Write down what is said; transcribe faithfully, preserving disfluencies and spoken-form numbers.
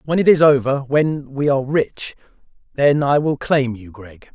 When it is over, when we are rich, then I will claim you, Greg.